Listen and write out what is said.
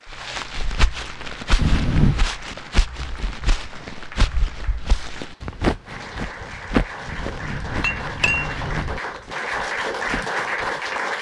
(no speech)